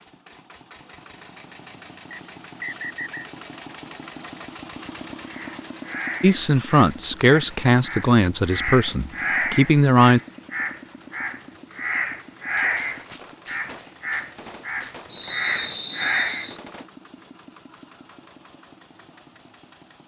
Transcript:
Chiefs in front scarce cast a glance at his person, keeping their eyes